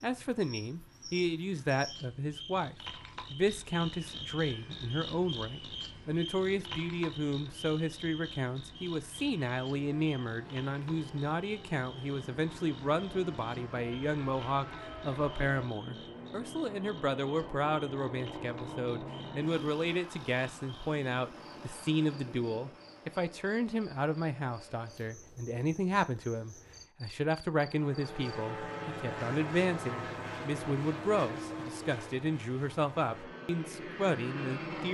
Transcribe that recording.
As for the name, he had used that of his wife, Viscountess Drade, in her own right, a notorious beauty of whom, so history recounts, he was senilely enamored and on whose naughty account he was eventually run through the body by a young Mohawk of a paramour. Ursula and her brother were proud of the romantic episode and would relate it to guests and point out the scene of the duel. If I turned him out of my house, Doctor, and anything happened to him, and I should have to reckon with his people, he kept on advancing. Miss Winwood rose, disgusted, and drew herself up, scrubbing the